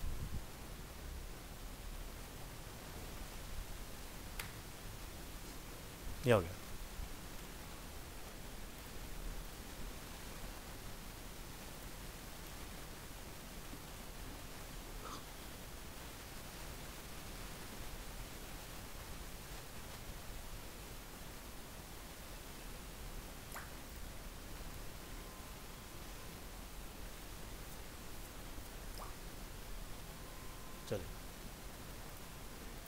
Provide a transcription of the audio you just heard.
ये हो गया। चलिए